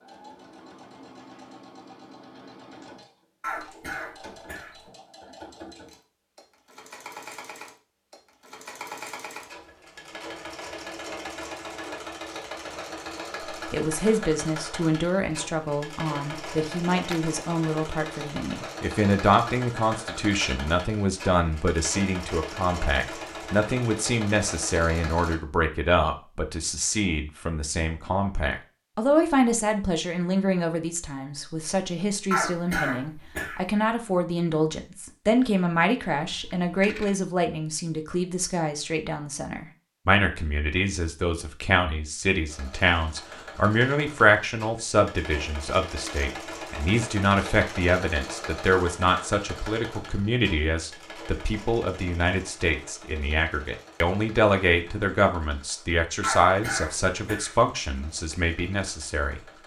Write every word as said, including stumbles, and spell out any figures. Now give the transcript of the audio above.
It was his business to endure and struggle on, that he might do his own little part for the Union. If in adopting the Constitution nothing was done but acceding to a compact, nothing would seem necessary in order to break it up, but to secede from the same compact. Although I find a sad pleasure in lingering over these times, with such a history still impending, I cannot afford the indulgence. Then came a mighty crash, and a great blaze of lightning seemed to cleave the sky straight down the center. Minor communities, as those of counties, cities, and towns, are merely fractional subdivisions of the state, and these do not affect the evidence that there was not such a political community as the people of the United States in the aggregate. They only delegate to their governments the exercise of such of its functions as may be necessary.